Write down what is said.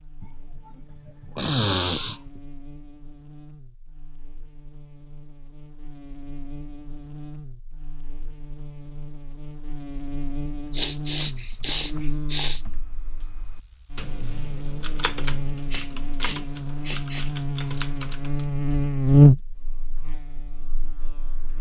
(no speech)